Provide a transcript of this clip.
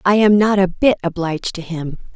I am not a bit obliged to him.